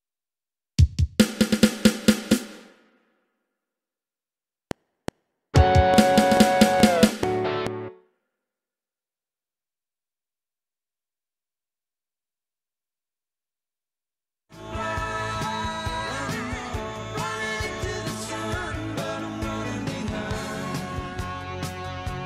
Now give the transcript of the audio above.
(no speech)